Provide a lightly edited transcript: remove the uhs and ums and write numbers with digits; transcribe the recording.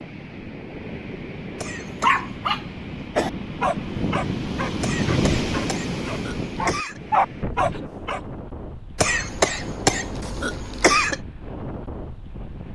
(no speech)